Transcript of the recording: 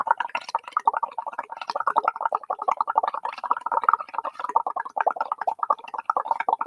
(no speech)